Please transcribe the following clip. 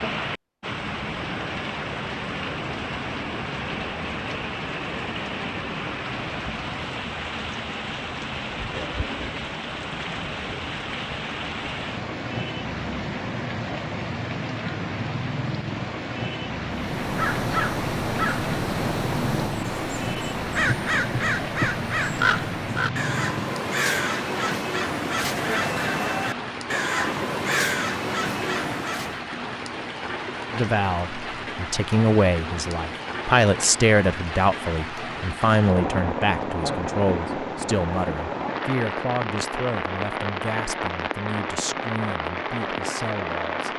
The valve and ticking away his life. Pilot stared at her doubtfully and finally turned back to his controls, still muttering. Fear clogged his throat and left him gasping with the need to scream and beat his cell walls.